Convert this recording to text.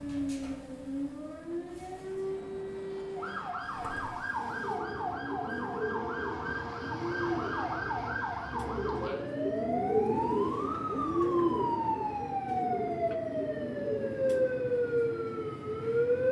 (no speech)